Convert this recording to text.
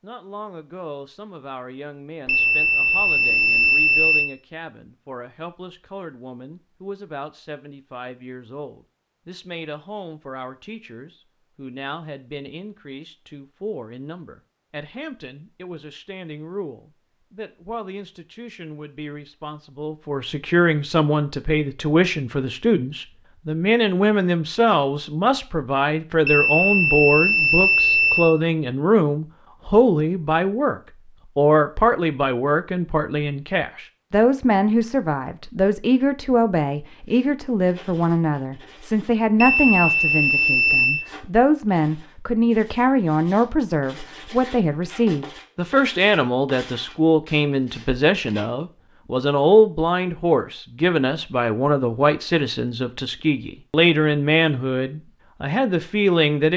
Not long ago, some of our young men spent a holiday in rebuilding a cabin for a helpless colored woman who was about 75 years old. This made a home for our teachers, who now had been increased to 4 in number. At Hampton it was a standing rule that while the institution would be responsible for securing someone to pay the tuition for the students, the men and women themselves must provide for their own board, books, clothing, and room wholly by work, or partly by work and partly in cash. Those men who survived, those eager to obey, eager to live for one another, since they had nothing else to vindicate them, those men could neither carry on nor preserve what they had received. The first animal that the school came into possession of was an old blind horse given us by one of the white citizens of Tuskegee. Later in manhood, I had the feeling that